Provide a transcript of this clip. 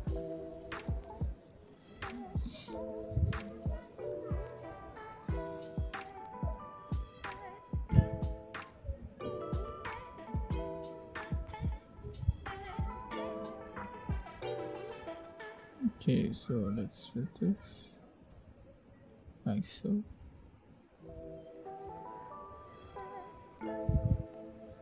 Okay, so let's fit it like so.